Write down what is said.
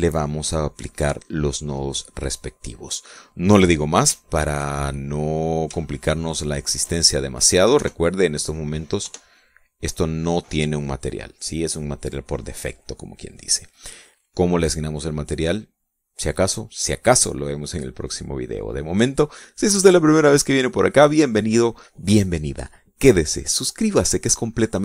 le vamos a aplicar los nodos respectivos. No le digo más para no complicarnos la existencia demasiado. Recuerde, en estos momentos esto no tiene un material, ¿sí? Es un material por defecto, como quien dice. ¿Cómo le asignamos el material? Si acaso lo vemos en el próximo video. De momento, si es usted la primera vez que viene por acá, bienvenido, bienvenida. Quédese, suscríbase, que es completamente